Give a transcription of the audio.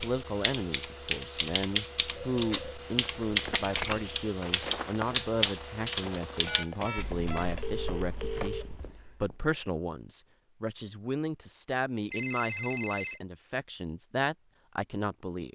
political enemies, of course, men who, influenced by party feeling, are not above attacking methods and possibly my official reputation, but personal ones, wretches willing to stab me in my home life and affections, that I cannot believe.